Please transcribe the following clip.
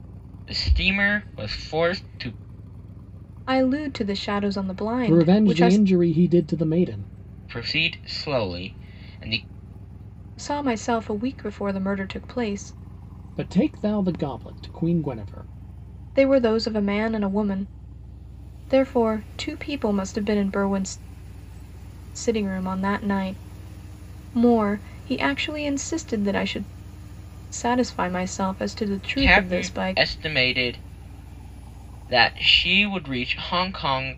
The steamer was forced to... I allude to the shadows on the blind. To revenge the injury he did to the maiden. Proceed slowly, and the... Saw myself a week before the murder took place. But take thou the goblet to Queen Guinevere. They were those of a man and a woman. Therefore, 2 people must have been in Berwin's sitting room on that night. More, he actually insisted that I should satisfy myself as to the truth of this by... estimated that she would reach Hong Kong